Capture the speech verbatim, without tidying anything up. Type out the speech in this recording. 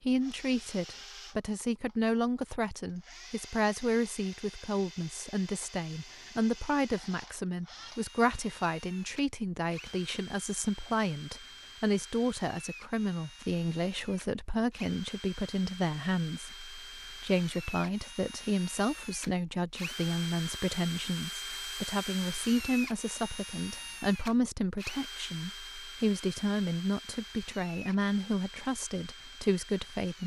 He entreated, but as he could no longer threaten, his prayers were received with coldness and disdain, and the pride of Maximin was gratified in treating Diocletian as a suppliant, and his daughter as a criminal. The English was that Perkin should be put into their hands. James replied that he himself was no judge of the young man's pretensions, but having received him as a supplicant and promised him protection, he was determined not to betray a man who had trusted to his good faith